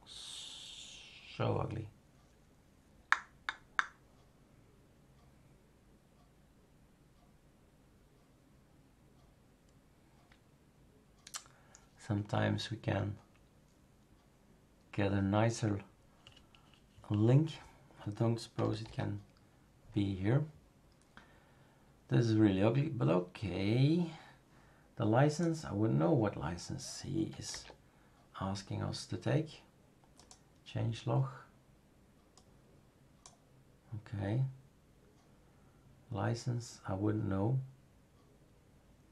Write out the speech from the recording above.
So ugly. Sometimes we can get a nicer link. I don't suppose it can be here. This is really ugly, but okay. The license, I wouldn't know what license he is asking us to take. Changelog. Okay. License, I wouldn't know.